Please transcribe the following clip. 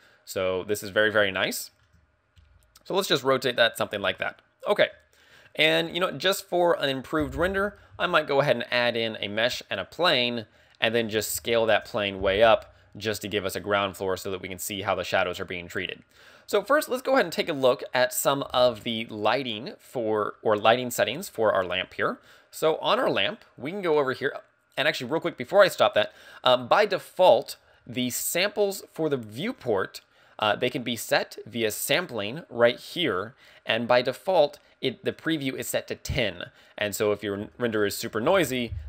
So this is very, very nice. So let's just rotate that something like that. Okay. And, you know, just for an improved render, I might go ahead and add in a mesh and a plane, and then just scale that plane way up just to give us a ground floor so that we can see how the shadows are being treated. So first, let's go ahead and take a look at some of the lighting settings for our lamp here. So on our lamp, we can go over here, and actually real quick before I stop that, by default, the samples for the viewport, they can be set via sampling right here, and by default, the preview is set to 10. And so if your render is super noisy,